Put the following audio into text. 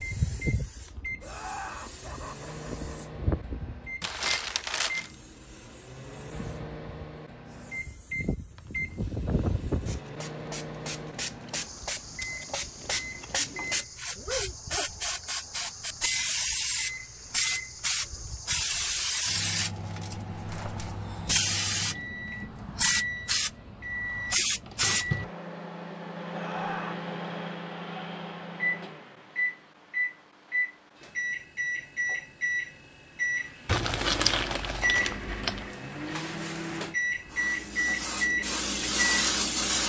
(no speech)